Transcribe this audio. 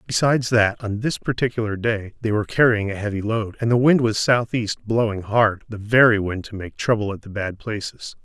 Besides that, on this particular day, they were carrying a heavy load, and the wind was southeast blowing hard, the very wind to make trouble at the bad places.